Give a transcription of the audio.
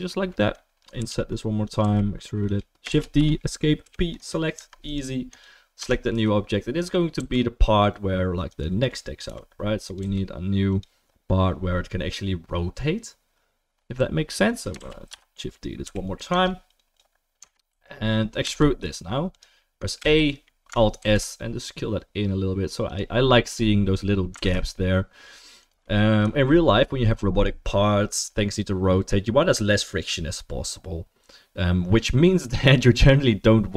just like that. Inset this one more time, extrude it, Shift D, Escape P, select, easy, select a new object. It is going to be the part where like the neck sticks out, right? So we need a new part where it can actually rotate, if that makes sense. So I'm gonna Shift D this one more time and extrude this now. Press A, Alt S, and just scale that in a little bit. So I like seeing those little gaps there. In real life, when you have robotic parts, things need to rotate, you want as less friction as possible, which means that you generally don't